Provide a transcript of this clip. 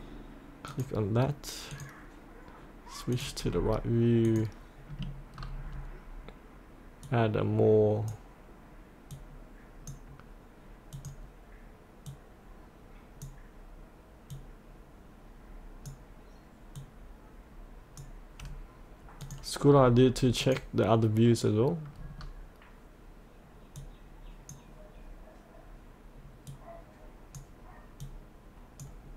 Click on that, switch to the right view, add a more it's a good idea to check the other views as well.